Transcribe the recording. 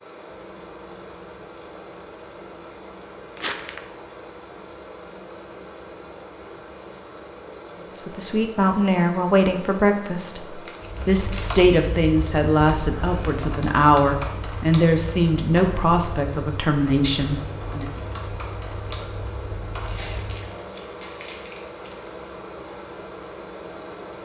With the sweet mountain air while waiting for breakfast. This state of things had lasted upwards of an hour, and there seemed no prospect of a termination.